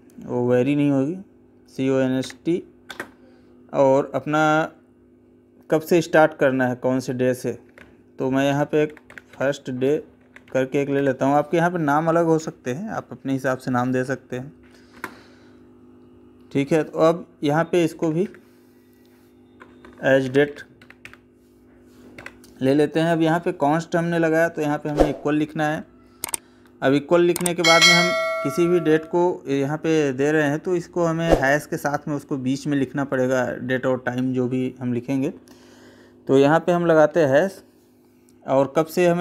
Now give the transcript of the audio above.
वो वेरी नहीं होगी, CONST। और अपना कब से स्टार्ट करना है, कौन से डे से, तो मैं यहाँ पे एक फर्स्ट डे करके एक ले लेता हूँ। आपके यहाँ पे नाम अलग हो सकते हैं, आप अपने हिसाब से नाम दे सकते हैं, ठीक है। तो अब यहाँ पे इसको भी एज डेट ले लेते हैं। अब यहाँ पे कॉन्स्ट हमने लगाया तो यहाँ पे हमें इक्वल लिखना है। अब इक्वल लिखने के बाद में हम किसी भी डेट को यहाँ पे दे रहे हैं तो इसको हमें हैश के साथ में उसको बीच में लिखना पड़ेगा, डेट और टाइम जो भी हम लिखेंगे। तो यहाँ पे हम लगाते हैं हैश, और कब से हमें